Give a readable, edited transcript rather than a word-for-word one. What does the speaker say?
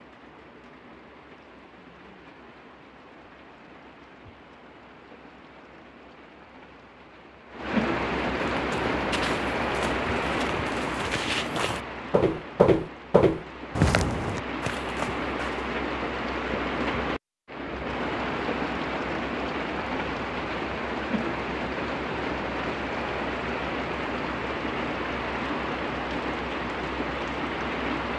(no speech)